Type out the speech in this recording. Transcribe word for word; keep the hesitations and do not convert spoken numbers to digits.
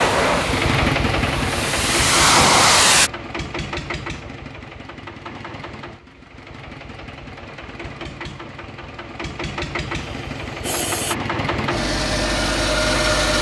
(no speech)